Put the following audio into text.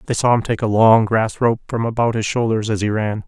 They saw him take a long grass rope from about his shoulders as he ran.